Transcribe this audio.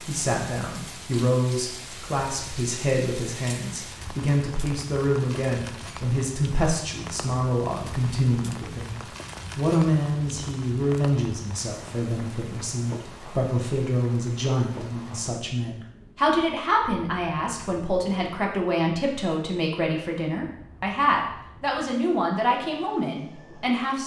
He sat down. He rose, clasped his head with his hands, began to pace the room again, and his tempestuous monologue continued within. What a man is he who revenges himself for a benefit received. Barkilphedro was a giant among such men. How did it happen? I asked when Polton had crept away on tiptoe to make ready for dinner. I had. That was a new one that I came home in. And half